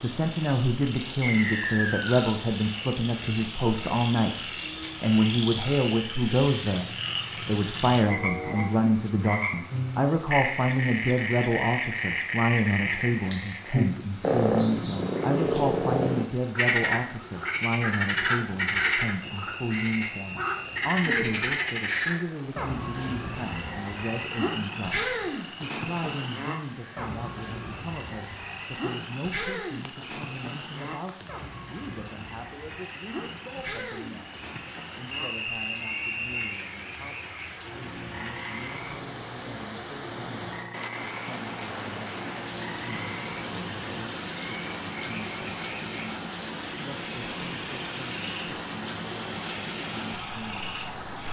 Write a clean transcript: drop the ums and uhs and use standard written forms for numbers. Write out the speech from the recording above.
The sentinel who did the killing declared that rebels had been slipping up to his post all night, and when he would hail with "Who goes there?" they would fire at him and run into the darkness. I recall finding a dead rebel officer lying on a table in his tent in full uniform. On the table stood a singular-looking green cat and a red open jar. He cried and groaned to find out what had become of her, but there was no person who could tell him anything about her. We would have been happy if this reason itself had been enough, instead of having acted merely as an accomplice.